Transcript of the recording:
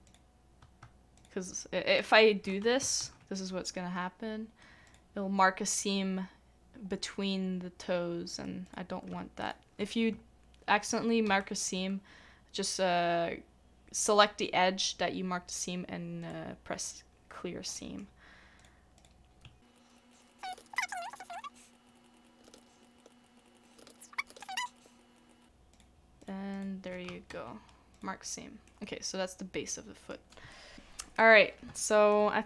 Because if I do this, this is what's going to happen. It'll mark a seam between the toes, and I don't want that. If you accidentally mark a seam, just select the edge that you marked the seam and press clear seam. And there you go. Mark seam. Okay, so that's the base of the foot. Alright, so I